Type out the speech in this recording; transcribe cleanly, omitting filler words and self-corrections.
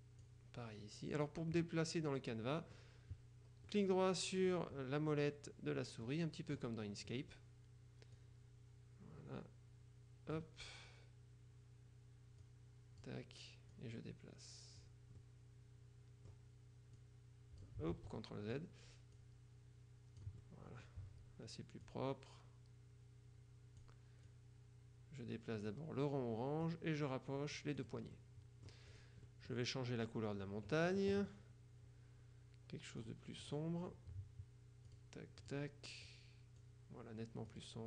Pareil ici. Alors pour me déplacer dans le canevas, clic droit sur la molette de la souris, un petit peu comme dans Inkscape. Voilà. Hop. Tac. Et je déplace. Hop, CTRL Z. Voilà. Là c'est plus propre. Je déplace d'abord le rond orange et je rapproche les deux poignées. Je vais changer la couleur de la montagne. Quelque chose de plus sombre. Tac, tac. Voilà, nettement plus sombre.